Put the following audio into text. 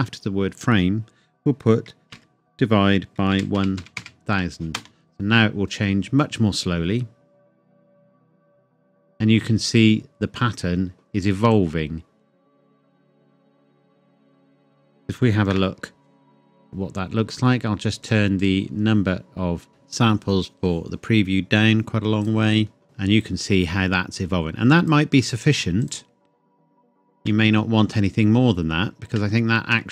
after the word frame, we'll put divide by 1000. So now it will change much more slowly. And you can see the pattern is evolving. If we have a look at what that looks like, I'll just turn the number of samples for the preview down quite a long way, and you can see how that's evolving. And that might be sufficient. You may not want anything more than that, because I think that actually